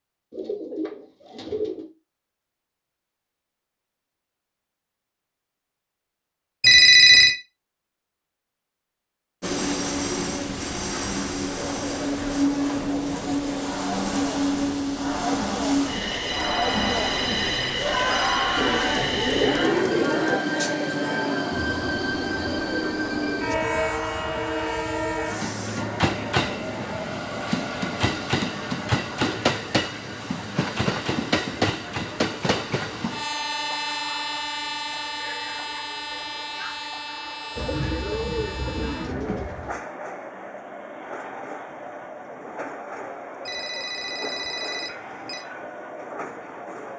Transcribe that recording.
(no speech)